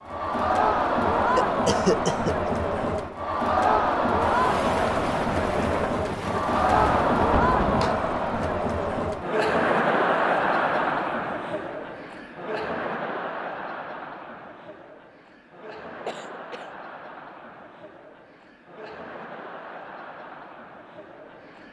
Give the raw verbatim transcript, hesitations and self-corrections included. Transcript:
(no speech)